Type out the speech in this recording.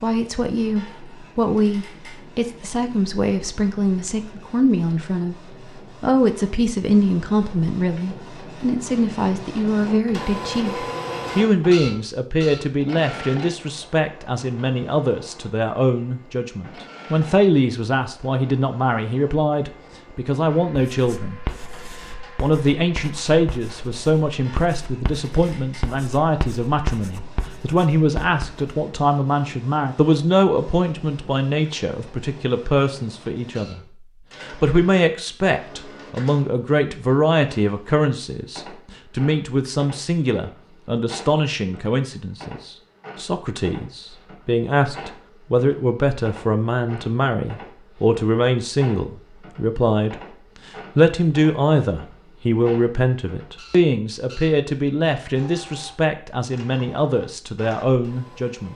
Why, it's it's the Sacham's way of sprinkling the sacred cornmeal in front of. Oh, it's a piece of Indian compliment, really, and it signifies that you are a very big chief. Human beings appear to be left in this respect, as in many others, to their own judgment. When Thales was asked why he did not marry, he replied, "Because I want no children." One of the ancient sages was so much impressed with the disappointments and anxieties of matrimony that when he was asked at what time a man should marry, there was no appointment by nature of particular persons for each other. But we may expect, among a great variety of occurrences, to meet with some singular and astonishing coincidences. Socrates, being asked whether it were better for a man to marry or to remain single, replied, "Let him do either, he will repent of it." Beings appear to be left in this respect, as in many others, to their own judgment.